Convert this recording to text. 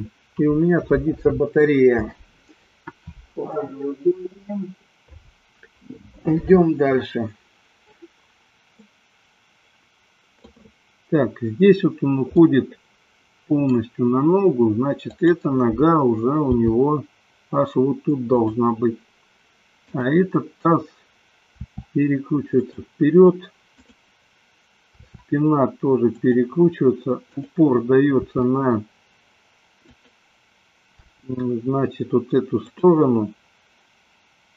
И у меня садится батарея. Идем дальше. Так, здесь вот он уходит полностью на ногу, значит эта нога уже у него аж вот тут должна быть. А этот таз перекручивается вперед. Спина тоже перекручивается. Упор дается на, значит, вот эту сторону.